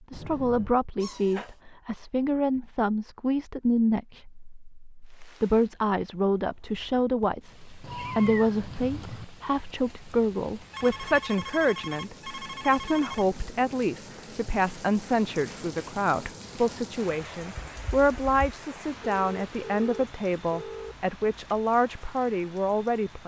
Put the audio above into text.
The struggle abruptly ceased as finger and thumb squeezed the neck. The bird's eyes rolled up to show the whites, and there was a faint, half-choked gurgle. With such encouragement, Catherine hoped at least to pass uncensured through the crowdful situation, were obliged to sit down at the end of a table at which a large party were already